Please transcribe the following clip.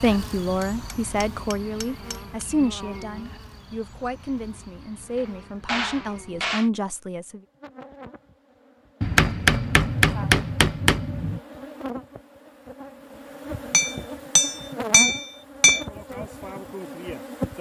"Thank you, Laura," he said cordially, as soon as she had done. "You have quite convinced me and saved me from punishing Elsie as unjustly as severe."